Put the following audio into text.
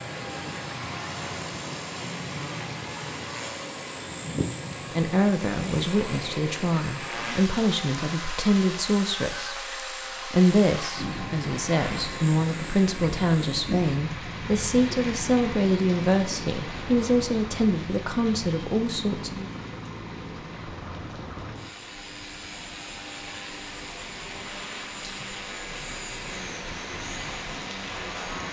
and Aragorn was witness to the trial and punishment of a pretended sorceress. And this, as it says, in one of the principal towns of Spain, the seat of a celebrated university. He was also attended with a concert of all sorts of